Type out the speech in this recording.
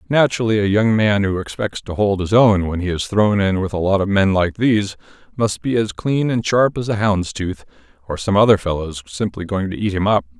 Naturally, a young man who expects to hold his own when he is thrown in with a lot of men like these must be as clean and sharp as a houndstooth, or some other fellow's simply going to eat him up.